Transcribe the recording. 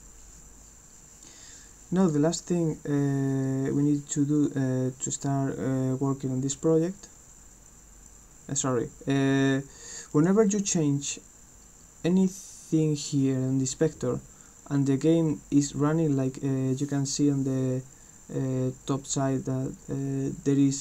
Now the last thing we need to do to start working on this project, whenever you change anything here in this vector and the game is running, like you can see on the top side that there is